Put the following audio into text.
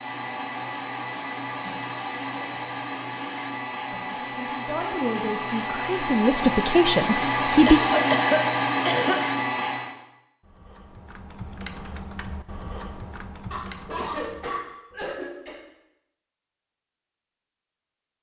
When he inaugurated decreasing mystification,